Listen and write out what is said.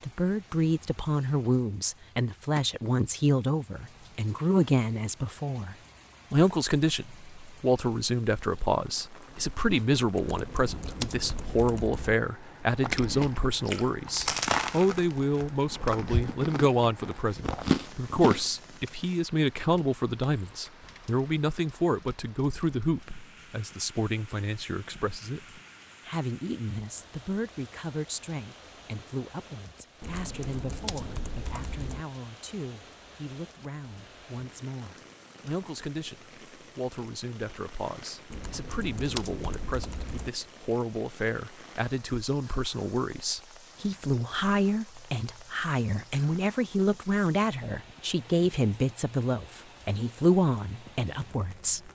The bird breathed upon her wounds, and the flesh at once healed over, and grew again as before. "My uncle's condition," Walter resumed after a pause, "is a pretty miserable one at present, with this horrible affair added to his own personal worries. Oh, they will, most probably, let him go on for the present. But of course, if he is made accountable for the diamonds, there will be nothing for it but to go through the hoop, as the sporting financier expresses it." Having eaten this, the bird recovered strength and flew upwards faster than before, but after an hour or two he looked round once more. "My uncle's condition," Walter resumed after a pause, "is a pretty miserable one at present, with this horrible affair added to his own personal worries." He flew higher and higher, and whenever he looked round at her, she gave him bits of the loaf, and he flew on and upwards.